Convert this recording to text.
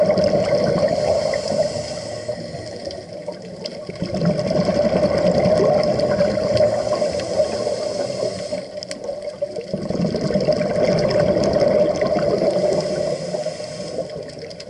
(no speech)